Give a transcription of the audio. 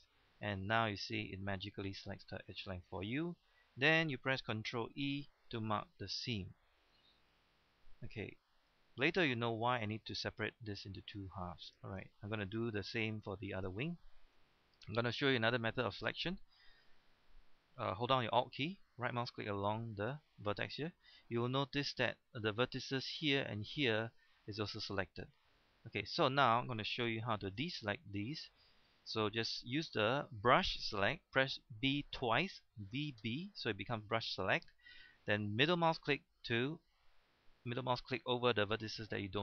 and now you see it magically selects the edge length for you. Then you press Ctrl E to mark the seam. Okay, later you know why I need to separate this into two halves. Alright, I'm going to do the same for the other wing. I'm going to show you another method of selection. Hold down your Alt key, right mouse click along the vertex here. You will notice that the vertices here and here is also selected. Okay, so now I'm going to show you how to deselect these. So just use the brush select, press B twice, BB, so it becomes brush select. Then middle mouse click over the vertices that you don't